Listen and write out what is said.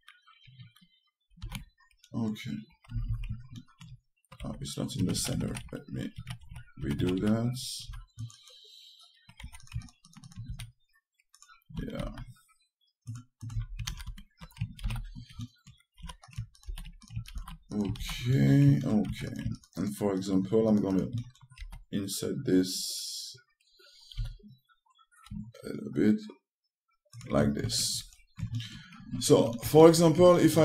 Okay. Oh, it's not in the center. Let me redo that. Yeah. Okay. And for example, I'm gonna insert this a little bit like this. So, for example, if I